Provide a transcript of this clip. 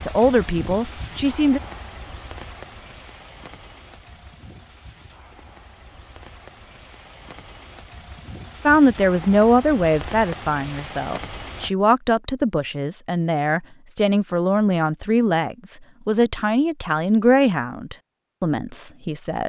To older people, she seemed... found that there was no other way of satisfying herself. She walked up to the bushes, and there, standing forlornly on 3 legs, was a tiny Italian greyhound. "Compliments," he said.